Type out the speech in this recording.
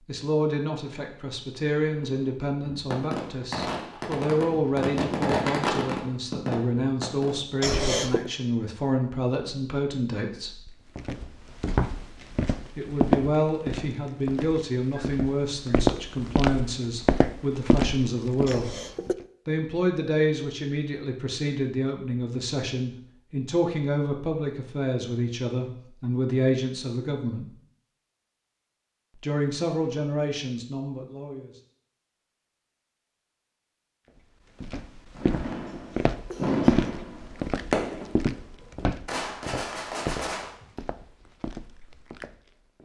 This law did not affect Presbyterians, Independents or Baptists, for they were all ready to call God to witness that they renounced all spiritual connection with foreign prelates and potentates. It would be well if he had been guilty of nothing worse than such compliances with the fashions of the world. They employed the days which immediately preceded the opening of the session in talking over public affairs with each other and with the agents of the government. During several generations, none but lawyers